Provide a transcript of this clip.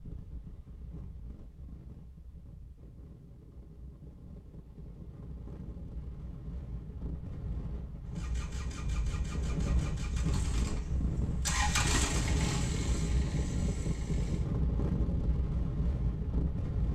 (no speech)